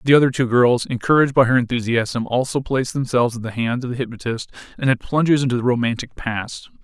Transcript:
The other two girls, encouraged by her enthusiasm, also place themselves in the hands of the hypnotist, and it plunges into the romantic past.